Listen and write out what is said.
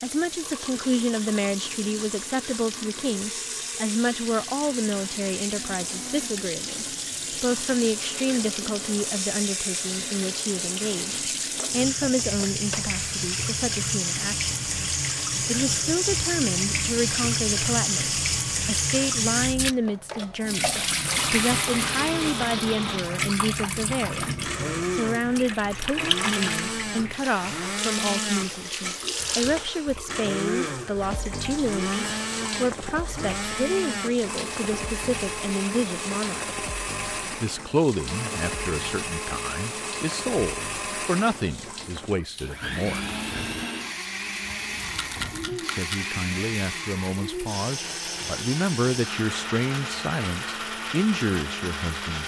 As much as the conclusion of the marriage treaty was acceptable to the king, as much were all the military enterprises disagreeable, both from the extreme difficulty of the undertaking in which he was engaged, and from his own incapacity for such a scene of action. It was still determined to reconquer the Palatinate, a state lying in the midst of Germany, possessed entirely by the Emperor and Duke of Bavaria, surrounded by potent enemies, and cut off from all communication. A rupture with Spain, the loss of 2 millions, were prospects very agreeable to this pacific and indigent monarch. This clothing, after a certain time, is sold, for nothing is wasted at the morn, said he kindly after a moment's pause. But remember that your strange silence injures your husband.